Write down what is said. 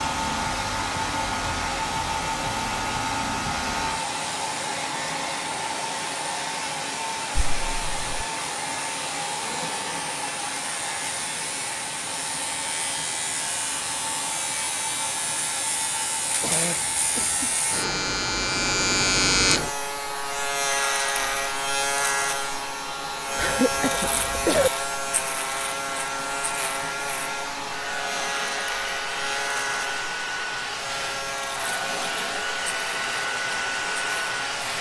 (no speech)